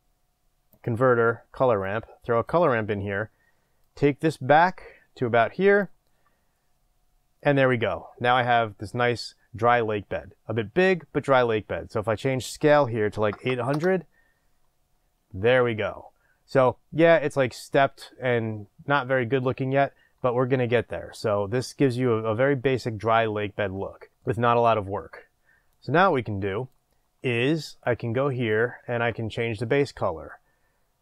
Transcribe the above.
converter color ramp, throw a color ramp in here, take this back to about here, and there we go. Now I have this nice dry lake bed. A bit big, but dry lake bed. So if I change scale here to like 800, there we go. So yeah, it's like stepped and not very good looking yet, but we're gonna get there. So this gives you a very basic dry lake bed look with not a lot of work. So now what we can do is I can go here and I can change the base color.